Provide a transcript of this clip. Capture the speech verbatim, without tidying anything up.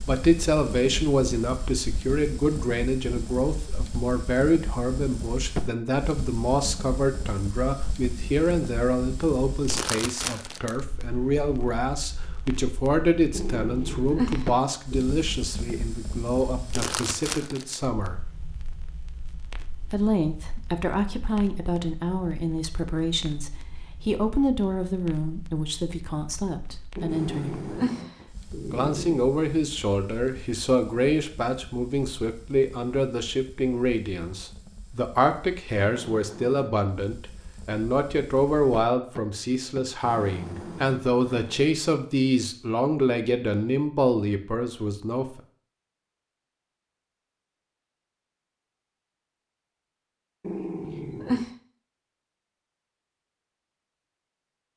but its elevation was enough to secure it good drainage and a growth of more varied herb and bush than that of the moss-covered tundra, with here and there a little open space of turf and real grass, which afforded its tenants room to bask deliciously in the glow of the precipitate summer. At length, after occupying about an hour in these preparations, he opened the door of the room in which the Vicomte slept, and entered. Glancing over his shoulder, he saw a grayish patch moving swiftly under the shifting radiance. The Arctic hares were still abundant, and not yet overwild from ceaseless harrying, and though the chase of these long-legged and nimble leapers was no